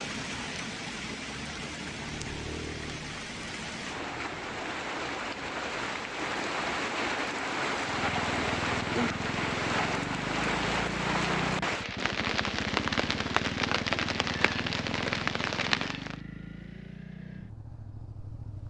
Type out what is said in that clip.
(no speech)